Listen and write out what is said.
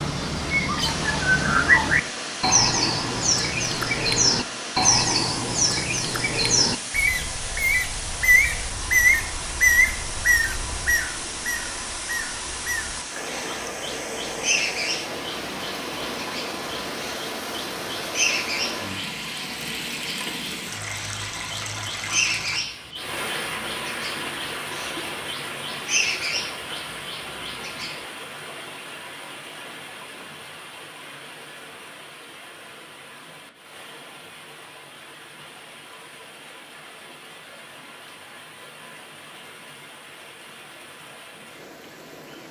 (no speech)